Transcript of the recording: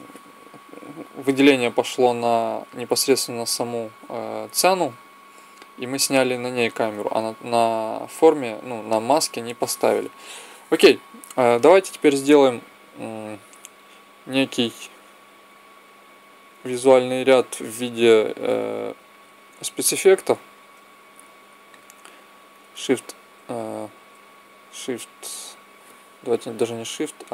выделение пошло на непосредственно саму цену, и мы сняли на ней камеру, а на форме, ну, на маске не поставили. Окей, давайте теперь сделаем некий визуальный ряд в виде спецэффекта. Shift, давайте даже не Shift,